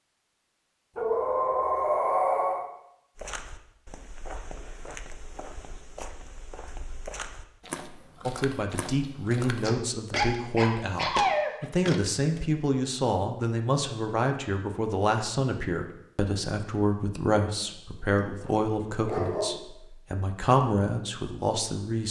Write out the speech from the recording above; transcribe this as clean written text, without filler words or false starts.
Altered by the deep, ringing notes of the big horned owl. If they are the same people you saw, then they must have arrived here before the last sun appeared. Fed us afterward with rice prepared with oil of coconuts, and my comrades who had lost their reason